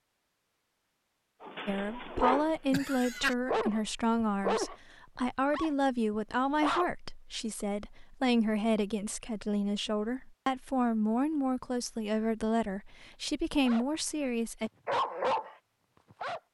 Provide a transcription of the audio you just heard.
Here, Paula enveloped her in her strong arms. "I already love you with all my heart," she said, laying her head against Catalina's shoulder. That formed more and more closely over the letter. She became more serious